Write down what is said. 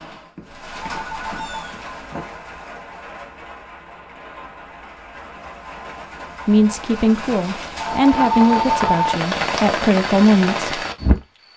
Means keeping cool and having your wits about you at critical moments.